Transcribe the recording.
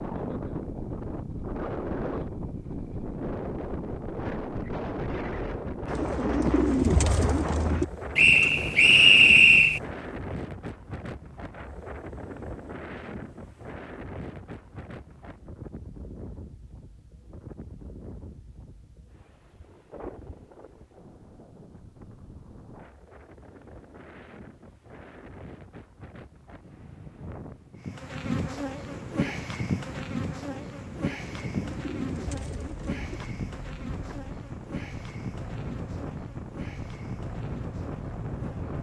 (no speech)